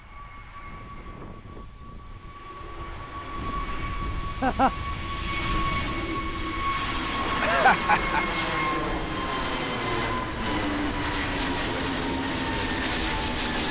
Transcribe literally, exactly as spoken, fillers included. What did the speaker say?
(no speech)